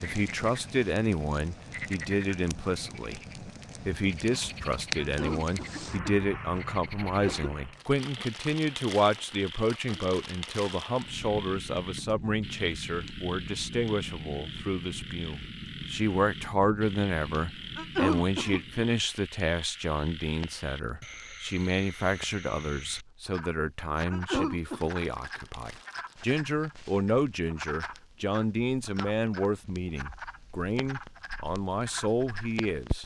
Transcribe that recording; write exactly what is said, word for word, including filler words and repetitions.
If he trusted anyone, he did it implicitly. If he distrusted anyone, he did it uncompromisingly. Quentin continued to watch the approaching boat until the humped shoulders of a submarine chaser were distinguishable through the spume. She worked harder than ever, and when she had finished the task John Dean set her, she manufactured others so that her time should be fully occupied. Ginger or no ginger, John Dean's a man worth meeting. Grain, on my soul he is.